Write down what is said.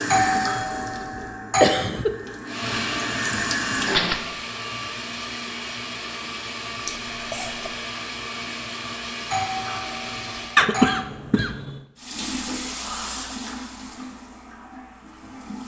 (no speech)